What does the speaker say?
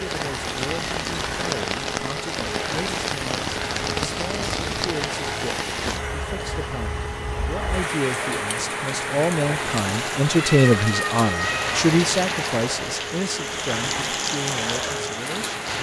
If he asked, must all mankind entertain of his honor, should he sacrifice his innocent friend to pursuing moral considerations?